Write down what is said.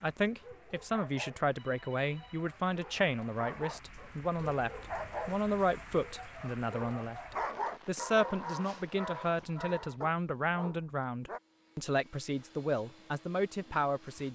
I think if some of you should try to break away, you would find a chain on the right wrist, and one on the left, one on the right foot, and another on the left. This serpent does not begin to hurt until it has wound around and round. Intellect precedes the will, as the motive power precedes